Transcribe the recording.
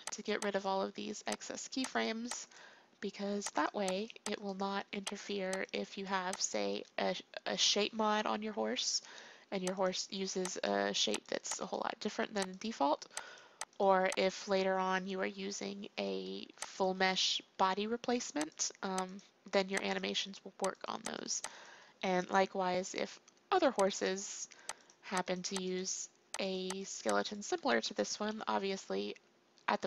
to get rid of all of these excess keyframes, because that way it will not interfere if you have, say, a shape mod on your horse, and your horse uses a shape that's a whole lot different than the default, or if later on you are using a full mesh body replacement, then your animations will work on those. And likewise, if other horses happen to use a skeleton similar to this one, obviously at